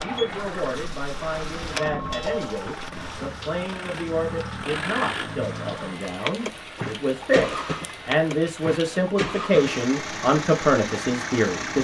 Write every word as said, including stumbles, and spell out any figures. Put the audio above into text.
He was rewarded by finding that, at any rate, the plane of the orbit did not tilt up and down. It was fixed. And this was a simplification on Copernicus's theory.